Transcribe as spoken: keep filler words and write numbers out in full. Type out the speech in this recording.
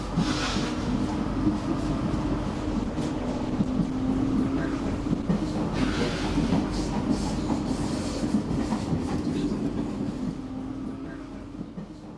(no speech)